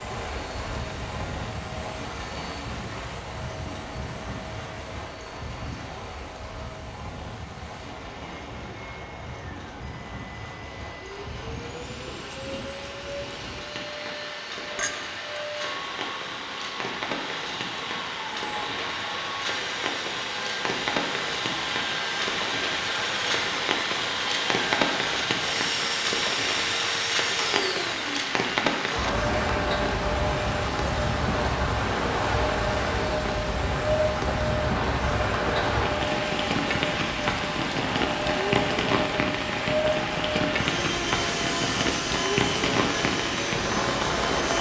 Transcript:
(no speech)